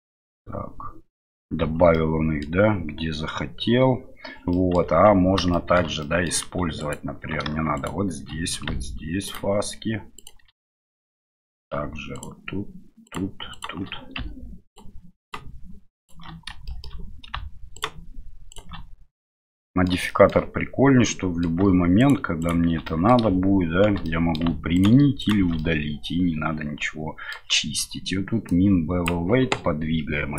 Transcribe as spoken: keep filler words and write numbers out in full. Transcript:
Так. Добавил он их, да, где захотел. Вот, а можно также, да, использовать, например, мне надо вот здесь, вот здесь фаски. Также вот тут, тут, тут. Модификатор прикольный, что в любой момент, когда мне это надо будет, да, я могу применить или удалить, и не надо ничего чистить. И вот тут min bevel weight подвигаем.